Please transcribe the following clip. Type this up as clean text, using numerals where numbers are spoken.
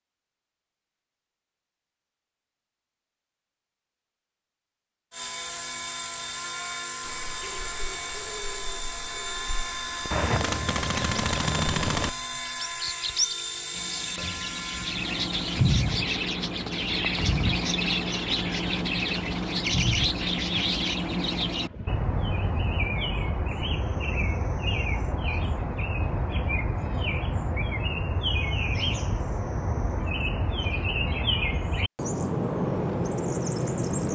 (no speech)